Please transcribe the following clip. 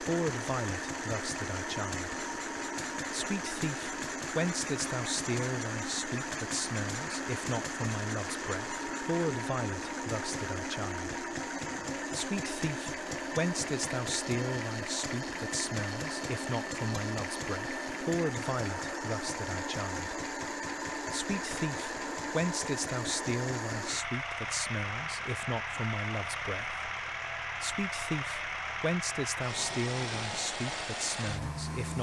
Poured violet thus did I chide. Sweet thief, whence didst thou steal thy sweet that smells, if not from my love's breath? Poured violet thus did I chide. Sweet thief, whence didst thou steal thy sweet that smells, if not from my love's breath? Poured violet thus did I chide. Sweet thief, whence didst thou steal thy sweet that smells, if not from my love's breath? Sweet thief, whence didst thou steal thy sweet that smells, if not